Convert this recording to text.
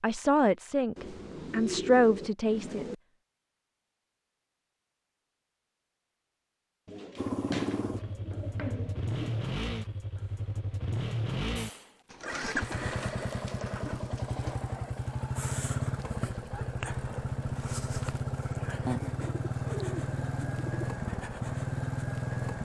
I saw it sink, and strove to taste it.